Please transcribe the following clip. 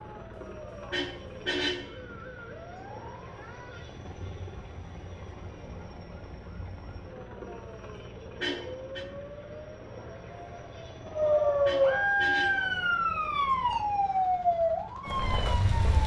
(no speech)